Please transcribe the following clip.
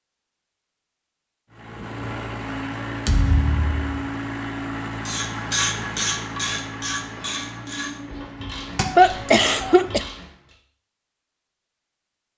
(no speech)